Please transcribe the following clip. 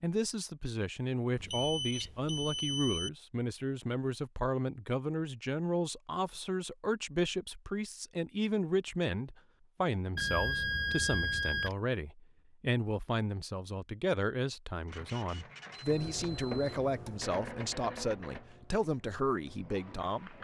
And this is the position in which all these unlucky rulers, ministers, members of parliament, governors, generals, officers, archbishops, priests, and even rich men find themselves to some extent already, and will find themselves altogether as time goes on. Then he seemed to recollect himself and stopped suddenly. "Tell them to hurry," he begged Tom.